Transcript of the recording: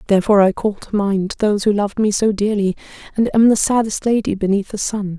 Therefore I call to mind those who loved me so dearly, and am the saddest lady beneath the sun.